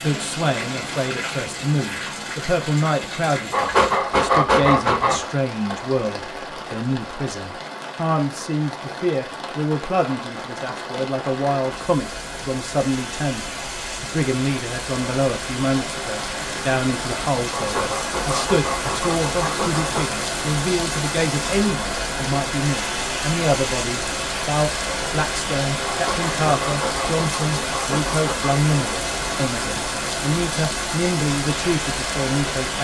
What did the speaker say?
stood swaying, afraid at first to move. The purple night crowded them. They stood gazing at the strange world, their new prison. Hans seemed to fear they were plunged into this asteroid like a wild comet gone suddenly tame. The brigand leader had gone below a few moments ago, down into the hull corridor, and stood a tall, dark-hooded figure, revealed to the gaze of anyone who might be near, and the other bodies, Balk, Blackstone, Captain Carter, Johnson, Rico, Blumlin, Imogen. Anita, nimbly retrieved it before Nico's